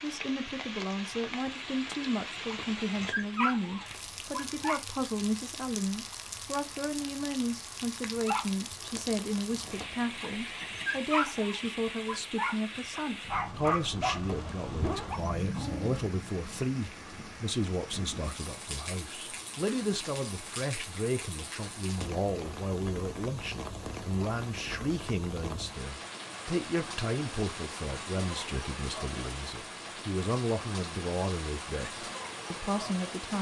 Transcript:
This inapplicable answer might have been too much for the comprehension of many, but it did not puzzle Mrs. Allen, for after only a moment's consideration, she said in a whisper to Catherine, "I dare say she thought I was speaking of her son." Thomas and she had got late quiet, and a little before 3, Mrs. Watson started up to the house. Liddy discovered the fresh break in the trunk room wall while we were at luncheon, and ran shrieking downstairs. "Take your time, poor Philip," remonstrated Mr. Lindsay. He was unlocking a drawer in his desk. Passing at the time